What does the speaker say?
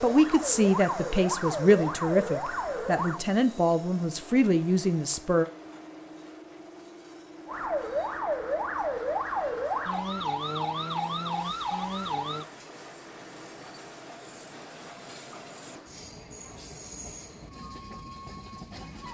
But we could see that the pace was really terrific, that Lieutenant Baldwin was freely using the spur.